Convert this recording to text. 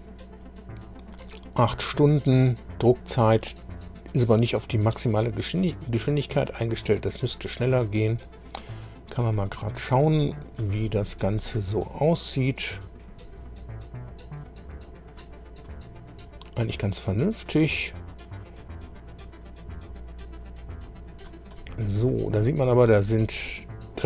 8 Stunden Druckzeit, ist aber nicht auf die maximale Geschwindigkeit eingestellt. Das müsste schneller gehen. Kann man mal gerade schauen, wie das Ganze so aussieht. Eigentlich ganz vernünftig. So, da sieht man aber, da sind